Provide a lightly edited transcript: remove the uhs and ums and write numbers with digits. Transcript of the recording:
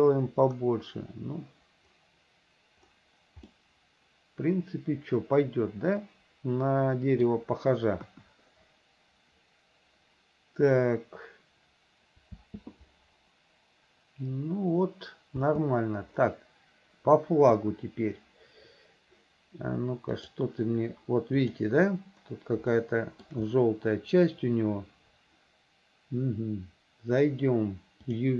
Делаем побольше. Ну, в принципе, что, пойдет, да? На дерево похожа. Так. Ну вот, нормально. Так, по флагу теперь. А ну-ка, что ты мне... Вот видите, да? Тут какая-то желтая часть у него. Угу. Зайдем в UV.